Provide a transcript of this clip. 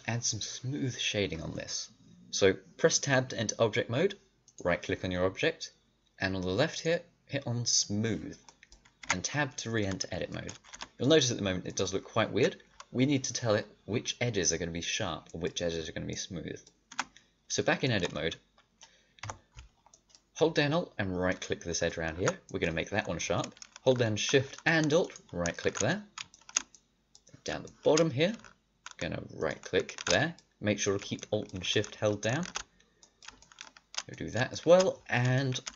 add some smooth shading on this. So press Tab to enter object mode, right click on your object, and on the left here, hit on smooth, and Tab to re-enter edit mode. You'll notice at the moment it does look quite weird. We need to tell it which edges are going to be sharp or which edges are going to be smooth. So back in edit mode, hold down Alt and right click this edge around here. We're going to make that one sharp. Hold down Shift and Alt, right click there. Down the bottom here, going to right click there. Make sure to keep Alt and Shift held down. We'll do that as well, and